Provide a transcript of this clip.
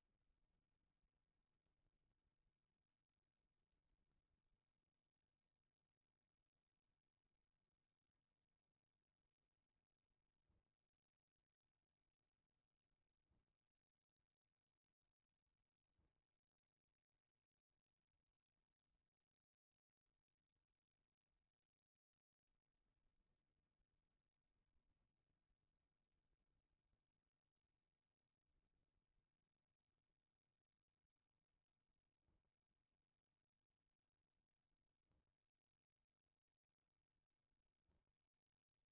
(no speech)